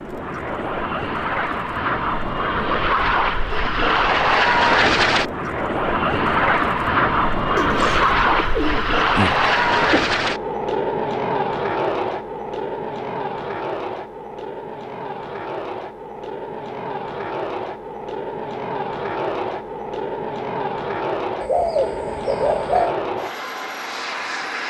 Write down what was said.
(no speech)